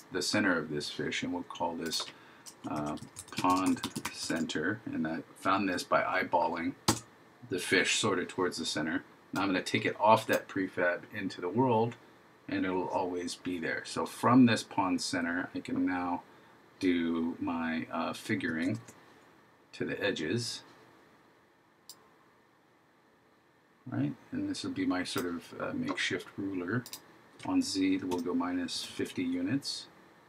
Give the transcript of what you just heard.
the center of this fish, and we'll call this pond center. And I found this by eyeballing the fish sort of towards the center. Now I'm going to take it off that prefab into the world, and it'll always be there. So from this pond center, I can now do my figuring to the edges, right? And this will be my sort of makeshift ruler. On Z, we'll go -50 units.